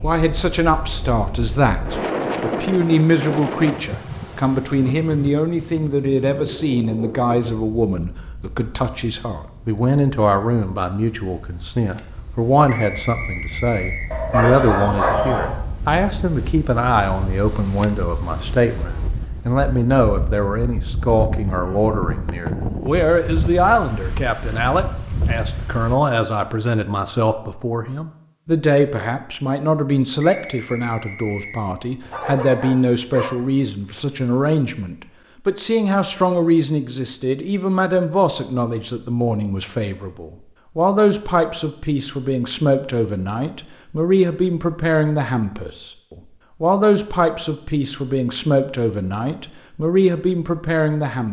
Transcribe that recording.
Why had such an upstart as that, a puny, miserable creature, come between him and the only thing that he had ever seen in the guise of a woman that could touch his heart? We went into our room by mutual consent, for one had something to say, and the other wanted to hear it. I asked them to keep an eye on the open window of my stateroom, and let me know if there were any skulking or loitering near them. "Where is the islander, Captain Allett?" asked the colonel as I presented myself before him. The day, perhaps, might not have been selected for an out-of-doors party, had there been no special reason for such an arrangement. But seeing how strong a reason existed, even Madame Voss acknowledged that the morning was favourable. While those pipes of peace were being smoked overnight, Marie had been preparing the hampers.